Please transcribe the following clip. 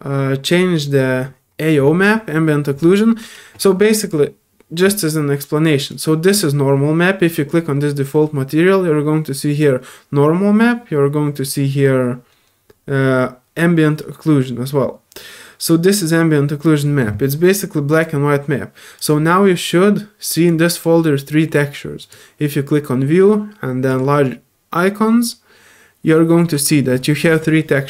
change the AO map, ambient occlusion. So basically, just as an explanation, so this is normal map. If you click on this default material, you're going to see here normal map. You're going to see here ambient occlusion as well. So this is ambient occlusion map. It's basically black and white map. So now you should see in this folder 3 textures. If you click on view and then large icons, you're going to see that you have 3 textures.